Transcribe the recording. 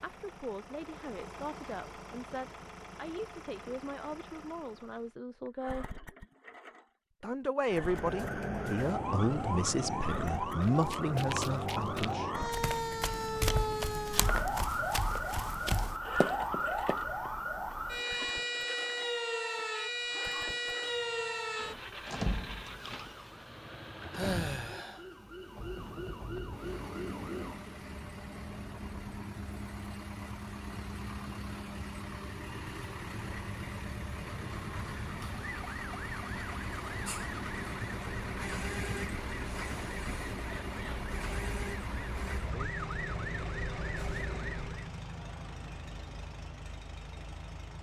After a pause, Lady Harriet started up and said, "I used to take you as my arbiter of morals when I was a little girl." Underway, everybody. Here, old Mrs. Pegler, muffling herself up in